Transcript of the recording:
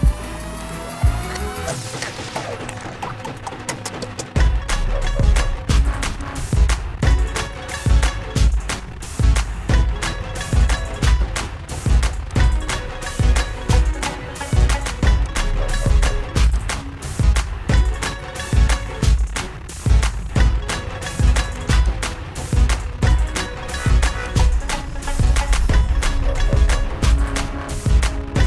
(no speech)